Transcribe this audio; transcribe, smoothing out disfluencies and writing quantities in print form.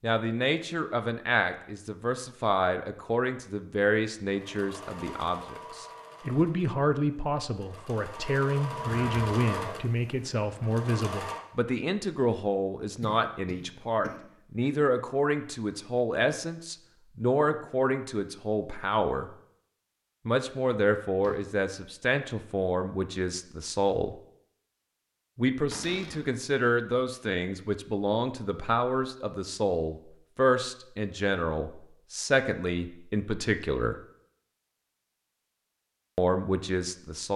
Now, the nature of an act is diversified according to the various natures of the objects. It would be hardly possible for a tearing, raging wind to make itself more visible. But the integral whole is not in each part, neither according to its whole essence, nor according to its whole power. Much more, therefore, is that substantial form which is the soul. We proceed to consider those things which belong to the powers of the soul, first in general, secondly in particular. Form which is the soul.